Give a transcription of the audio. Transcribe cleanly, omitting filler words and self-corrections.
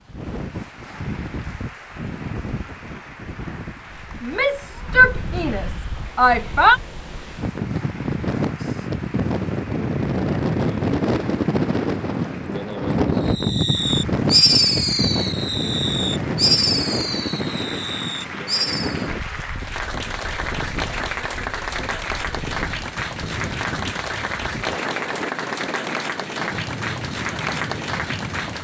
Mr. Penis, I found...